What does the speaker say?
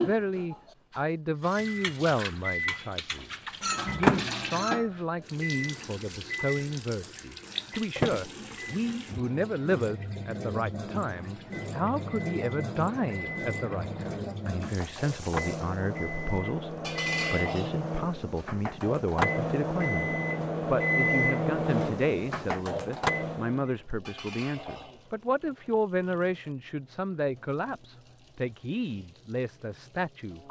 Verily, I divine you well, my disciples. Ye strive like me for the bestowing virtue. To be sure, he who never liveth at the right time, how could he ever die at the right time? I am very sensible of the honor of your proposals, but it is impossible for me to do otherwise than to decline them. But if you have got them today, said Elizabeth, my mother's purpose will be answered. But what if your veneration should some day collapse? Take heed lest a statue